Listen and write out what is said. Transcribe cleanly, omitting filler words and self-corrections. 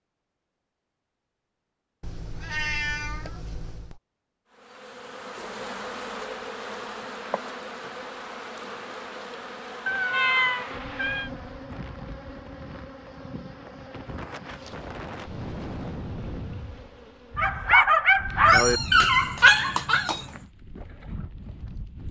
Oh,